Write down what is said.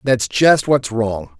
That's just what's wrong.